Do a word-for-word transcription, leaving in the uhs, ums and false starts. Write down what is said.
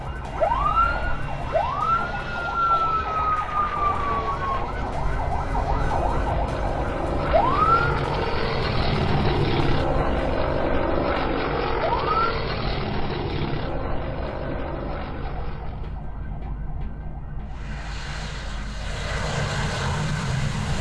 (no speech)